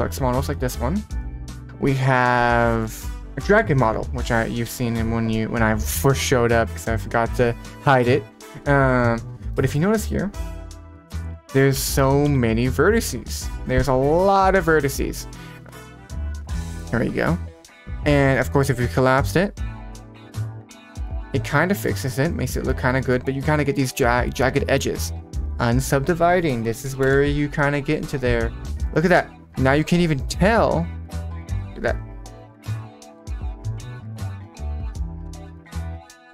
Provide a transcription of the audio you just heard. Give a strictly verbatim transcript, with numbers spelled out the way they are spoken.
Flex models like this one. We have a dragon model, which I you've seen him when you when I first showed up because I forgot to hide it. Um, but if you notice here, there's so many vertices. There's a lot of vertices. There you go. And of course, if you collapsed it, it kind of fixes it, makes it look kind of good, but you kind of get these ja jagged edges. Unsubdividing, this is where you kind of get into there. Look at that. Now you can't even tell. Look at that.